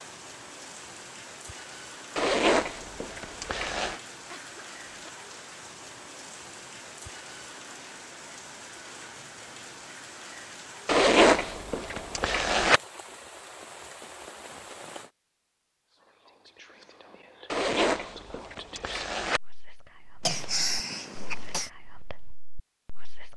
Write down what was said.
(no speech)